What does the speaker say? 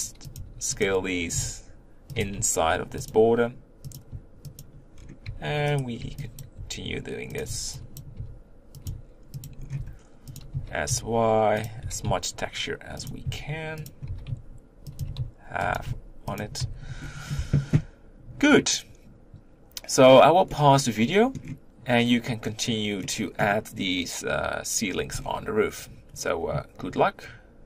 scale these inside of this border, and we continue doing this. As much texture as we can have on it. Good. So I will pause the video and you can continue to add these ceilings on the roof. So good luck.